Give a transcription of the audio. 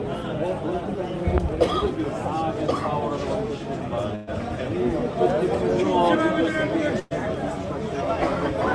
(no speech)